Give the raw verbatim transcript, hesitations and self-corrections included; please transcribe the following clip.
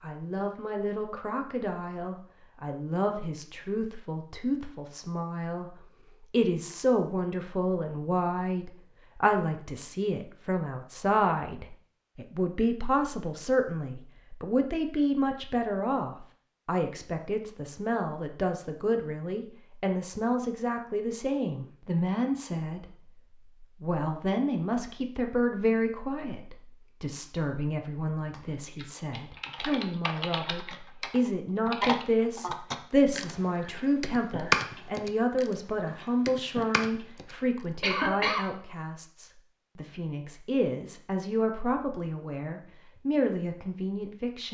I love my little crocodile. I love his truthful, toothful smile. It is so wonderful and wide. I like to see it from outside. It would be possible, certainly, but would they be much better off? I expect it's the smell that does the good, really, and the smell's exactly the same. The man said, well, then they must keep their bird very quiet. Disturbing everyone like this, he said. Tell me, my Robert, is it not that this, this is my true temple, and the other was but a humble shrine frequented by outcasts? The phoenix is, as you are probably aware, merely a convenient fiction.